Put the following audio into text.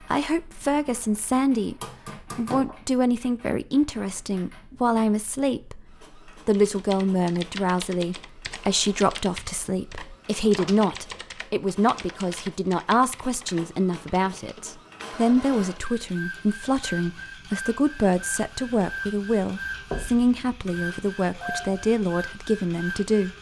I hope Fergus and Sandy won't do anything very interesting while I'm asleep, the little girl murmured drowsily as she dropped off to sleep. If he did not, it was not because he did not ask questions enough about it. Then there was a twittering and fluttering as the good birds set to work with a will, singing happily over the work which their dear Lord had given them to do.